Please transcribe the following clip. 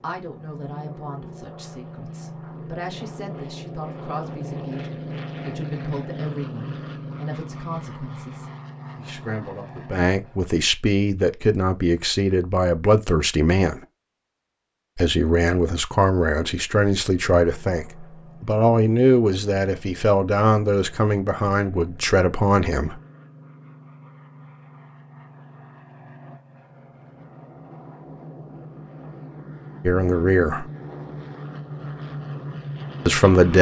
I don't know that I am fond of such secrets." But as she said this she thought of Crosbie's engagement, which had been told to everybody, and of its consequences. He scrambled up the bank with a speed that could not be exceeded by a bloodthirsty man. As he ran with his comrades, he strenuously tried to think, but all he knew was that if he fell down, those coming behind would tread upon him. Here in the rear, from the